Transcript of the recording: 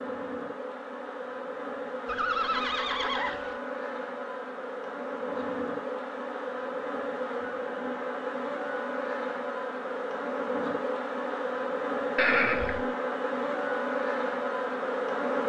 (no speech)